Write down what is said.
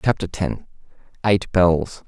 Chapter 10. 8 Bells.